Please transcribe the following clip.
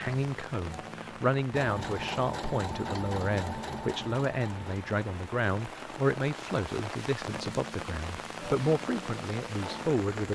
hanging cone running down to a sharp point at the lower end, which lower end may drag on the ground, or it may float a little distance above the ground, but more frequently it moves forward with a